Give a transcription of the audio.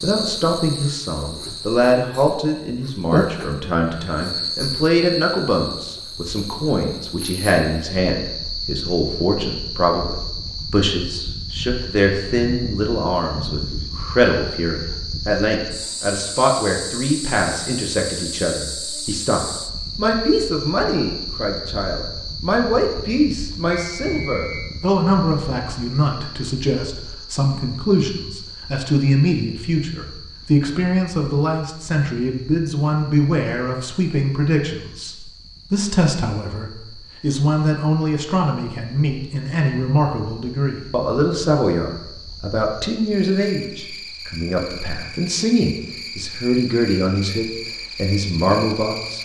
Without stopping his song, the lad halted in his march from time to time and played at knucklebones with some coins which he had in his hand, his whole fortune, probably. Bushes shook their thin little arms with incredible fury. At length, at a spot where 3 paths intersected each other, he stopped. "My piece of money!" cried the child. "My white piece! My silver!" Though a number of facts unite to suggest some conclusions as to the immediate future, the experience of the last century bids one beware of sweeping predictions. This test, however, is one that only astronomy can meet in any remarkable degree. A little Savoyard, about 10 years of age, coming up the path and singing, his hurdy-gurdy on his hip and his marble box